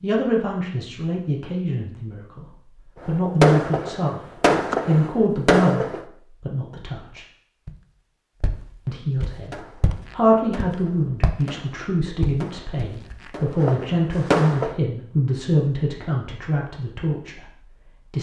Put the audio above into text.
The other evangelists relate the occasion of the miracle, but not the miracle itself. They record the blood, but not the touch. And healed him. Hardly had the wound reached the true sting of its pain before the gentle hand of him whom the servant had come to drag to the torture